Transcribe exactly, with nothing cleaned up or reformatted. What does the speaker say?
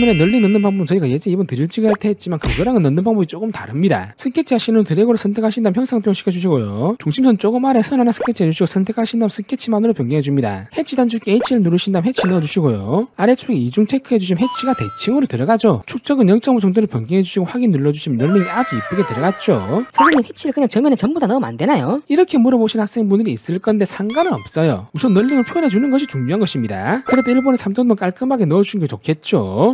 화면에 널리 넣는 방법은 저희가 예전에 이번 드릴지가 할 때 했지만 그거랑은 넣는 방법이 조금 다릅니다. 스케치 하시는 드래그를 선택하신 다음 형상 표현 시켜주시고요. 중심선 조금 아래 선 하나 스케치 해주시고 선택하신 다음 스케치만으로 변경해줍니다. 해치 단축키 H를 누르신 다음 해치 넣어주시고요. 아래쪽에 이중 체크해주시면 해치가 대칭으로 들어가죠. 축적은 영 점 오 정도로 변경해주시고 확인 눌러주시면 널링이 아주 이쁘게 들어갔죠. 선생님 해치를 그냥 정면에 전부 다 넣으면 안 되나요? 이렇게 물어보시는 학생분들이 있을 건데 상관은 없어요. 우선 널링을 표현해주는 것이 중요한 것입니다. 그래도 일 번에 삼 정도 깔끔하게 넣어주는 게 좋겠죠.